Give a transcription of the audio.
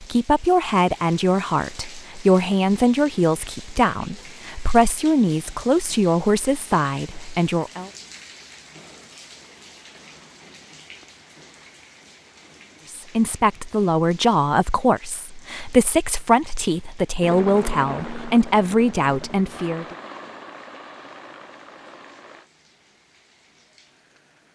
Keep up your head and your heart. Your hands and your heels keep down. Press your knees close to your horse's side and your elbows. Inspect the lower jaw, of course. The 6 front teeth the tail will tell, and every doubt and fear.